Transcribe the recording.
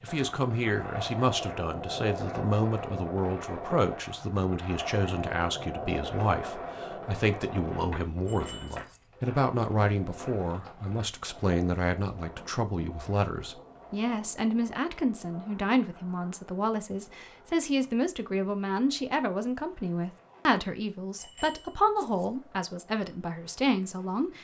If he has come here, as he must have done, to say that the moment of the world's reproach is the moment he has chosen to ask you to be his wife, I think that you will owe him more than love. And about not writing before, I must explain that I had not liked to trouble you with letters. Yes, and Miss Atkinson, who dined with him once at the Wallaces, says he is the most agreeable man she ever was in company with. Had her evils, but upon the whole, as was evident by her staying so long,